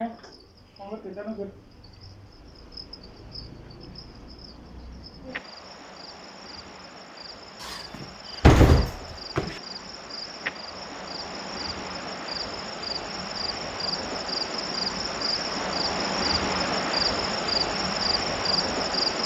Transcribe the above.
(no speech)